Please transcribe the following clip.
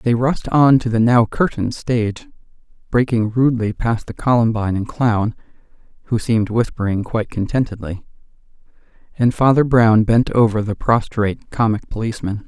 They rushed on to the now curtained stage, breaking rudely past the Columbine and clown, who seemed whispering quite contentedly. And Father Brown bent over the prostrate comic policeman.